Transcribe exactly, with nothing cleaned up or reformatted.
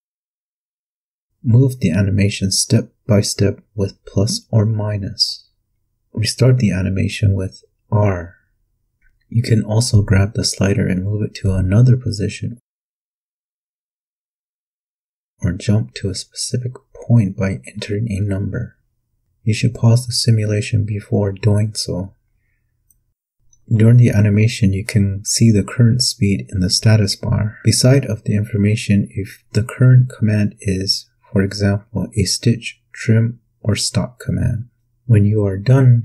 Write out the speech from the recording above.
Move the animation step by step with plus or minus. Restart the animation with R. You can also grab the slider and move it to another position, or jump to a specific point by entering a number. You should pause the simulation before doing so. During the animation, you can see the current speed in the status bar. Beside of the information, if the current command is, for example, a stitch, trim, or stop command. When you are done,